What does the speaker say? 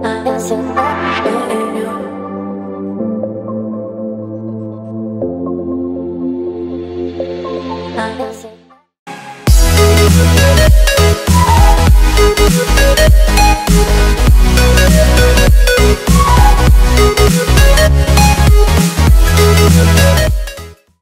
(no speech)